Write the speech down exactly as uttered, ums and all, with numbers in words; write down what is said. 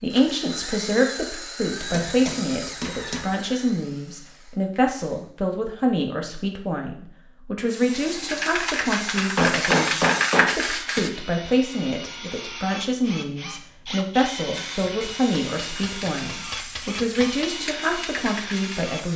The ancients preserved the fruit by placing it, with its branches and leaves, in a vessel filled with honey or sweet wine, which was reduced to half the quantity thereof. The fruit by placing it, with its branches and leaves, in a vessel filled with honey or sweet wine, which was reduced to half the quantity by ebullition.